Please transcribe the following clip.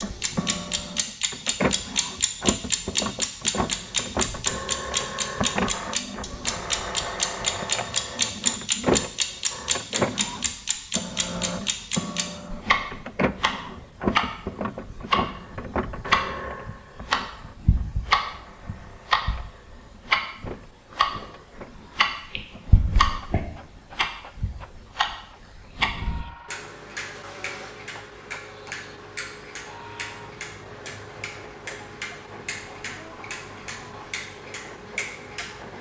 (no speech)